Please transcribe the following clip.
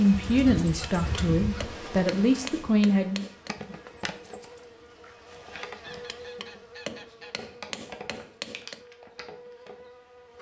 impudently struck Hood that at least the Queen had